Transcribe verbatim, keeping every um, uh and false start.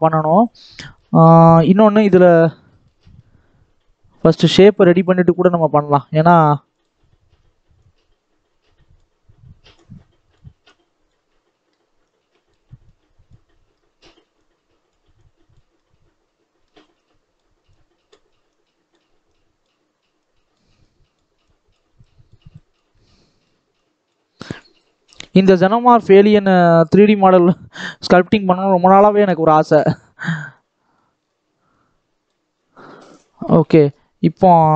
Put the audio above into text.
பண்ணணும். இன்னொன்று இதில் ஃபஸ்ட்டு ஷேப்பை ரெடி பண்ணிட்டு கூட நம்ம பண்ணலாம். ஏன்னா இந்த ஜெனோமார்ஃப் alien three D model sculpting பண்ணணும் ரொம்ப நாளாகவே எனக்கு ஒரு ஆசை. ஓகே, இப்போ